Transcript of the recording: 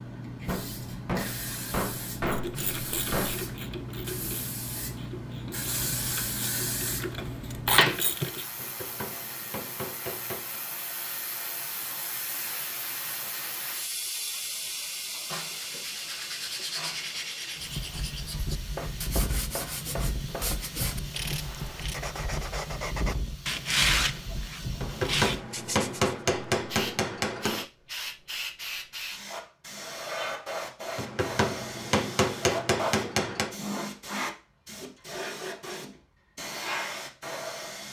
(no speech)